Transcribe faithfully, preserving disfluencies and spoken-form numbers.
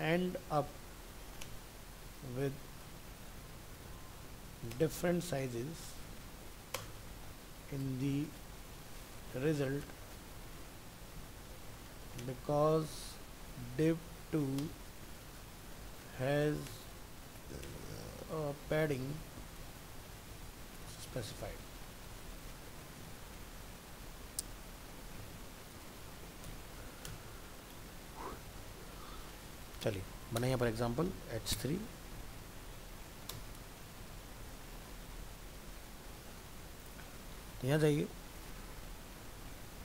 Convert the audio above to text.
end up with different sizes in the result because div two has uh, padding specified. चलिए बनाइए पर example H three यहाँ जाइए